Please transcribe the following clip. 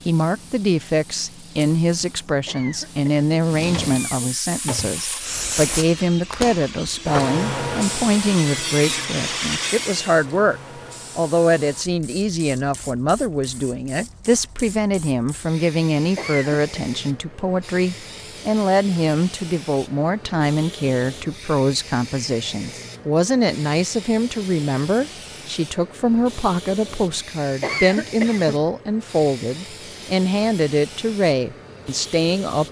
He marked the defects in his expressions and in the arrangement of his sentences, but gave him the credit of spelling and pointing with great correctness. It was hard work. Although it had seemed easy enough when Mother was doing it, this prevented him from giving any further attention to poetry and led him to devote more time and care to prose compositions. Wasn't it nice of him to remember? She took from her pocket a postcard, bent in the middle and folded, and handed it to Ray. Staying up